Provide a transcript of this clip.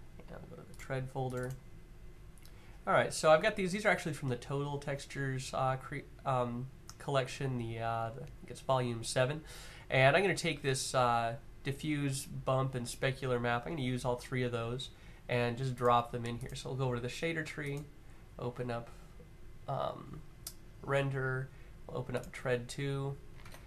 And I'll go to the tread folder. All right, so I've got these. These are actually from the Total Textures collection. It's volume 7. And I'm going to take this diffuse, bump, and specular map. I'm going to use all 3 of those and just drop them in here. So we'll go over to the shader tree, open up render, we'll open up tread 2,